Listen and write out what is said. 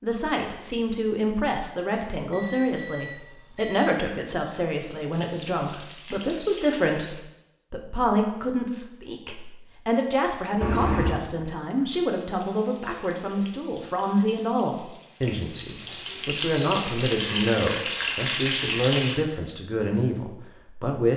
The sight seemed to impress the rectangle seriously. It never took itself seriously when it was drunk, but this was different. But Polly couldn't speak, and if Jasper hadn't caught her just in time, she would have tumbled over backward from the stool, Phronsie and all. Agencies, which we are not permitted to know, lest we should learn the difference to good and evil, but which,